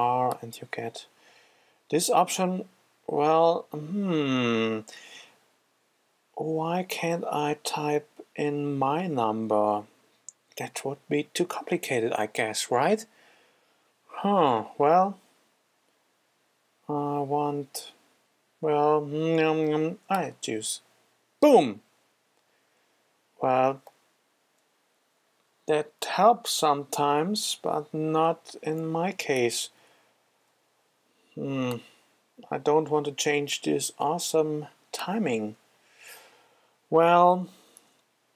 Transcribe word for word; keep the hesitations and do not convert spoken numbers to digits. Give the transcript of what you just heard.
R and you get this option. Well, hmm, why can't I type in my number? That would be too complicated, I guess, right? Huh, well, I want, well, mm, I choose. Boom! Well, that helps sometimes, but not in my case. Hmm, I don't want to change this awesome timing. Well,